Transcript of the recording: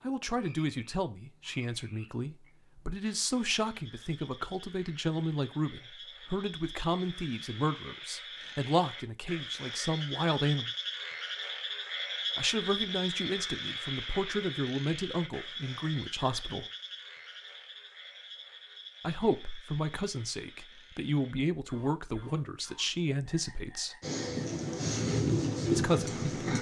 I will try to do as you tell me, she answered meekly, but it is so shocking to think of a cultivated gentleman like Reuben, herded with common thieves and murderers, and locked in a cage like some wild animal. I should have recognized you instantly from the portrait of your lamented uncle in Greenwich Hospital. I hope, for my cousin's sake, that you will be able to work the wonders that she anticipates. His cousin.